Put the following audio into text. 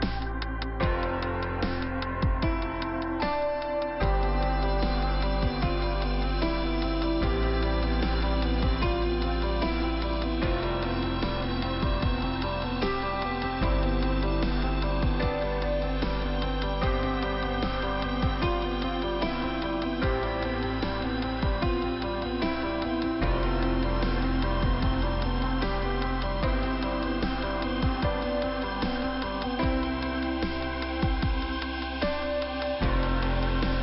(no speech)